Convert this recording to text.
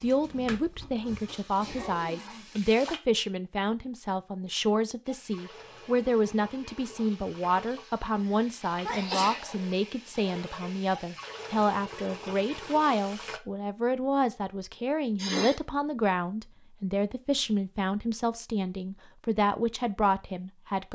The old man whipped the handkerchief off his eyes, and there the fisherman found himself on the shores of the sea, where there was nothing to be seen but water upon one side and rocks and naked sand upon the other, till after a great while whatever it was that was carrying him lit upon the ground, and there the fisherman found himself standing, for that which had brought him had gone.